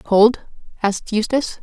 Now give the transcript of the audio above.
Hold? Asked Eustace.